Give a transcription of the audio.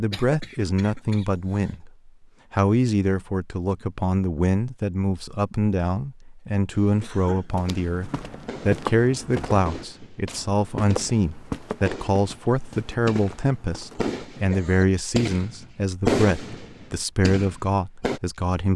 The breath is nothing but wind. How easy, therefore, to look upon the wind that moves up and down and to and fro upon the earth, that carries the clouds, itself unseen, that calls forth the terrible tempest and the various seasons as the breath, the Spirit of God, as God Himself.